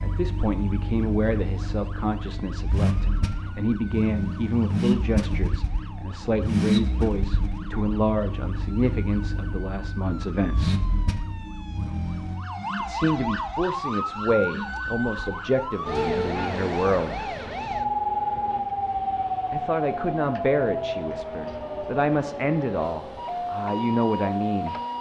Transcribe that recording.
At this point, he became aware that his self-consciousness had left him, and he began, even with little gestures and a slightly raised voice, to enlarge on the significance of the last month's events. It seemed to be forcing its way, almost objectively, into the inner world. "I thought I could not bear it," she whispered, "that I must end it all. Ah, you know what I mean.